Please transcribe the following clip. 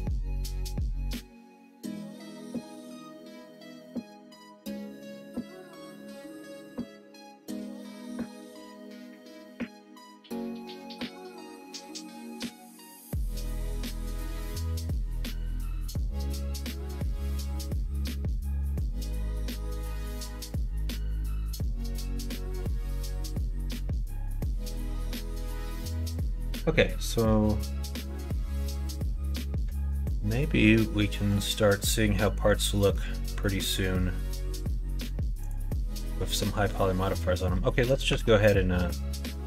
Okay, so maybe we can start seeing how parts look pretty soon with some high poly modifiers on them. Okay, let's just go ahead and